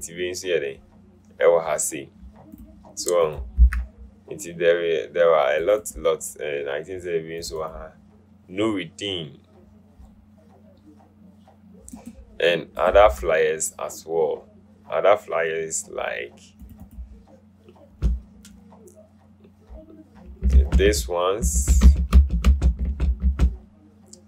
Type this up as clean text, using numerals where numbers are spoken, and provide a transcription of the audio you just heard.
TV nso yɛ ɛwɔ ha sei. So there were a lot and I think they been so no redeem and other flyers as well. Other flyers like these ones